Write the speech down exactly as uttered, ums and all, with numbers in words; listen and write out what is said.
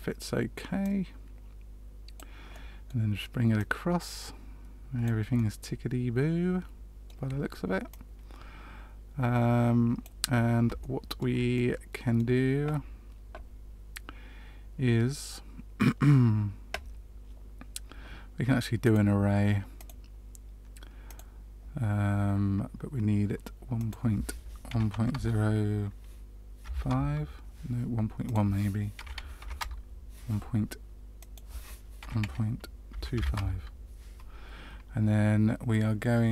fits okay. And then just bring it across. Everything is tickety-boo by the looks of it. Um, and what we can do is we can actually do an array, um, but we need it one point one point zero five, no, one point one maybe, one point one point two five, and then we are going